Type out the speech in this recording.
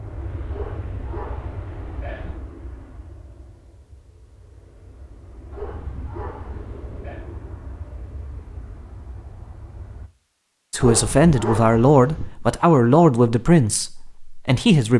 Who is offended with our Lord, but our Lord with the prince, and he has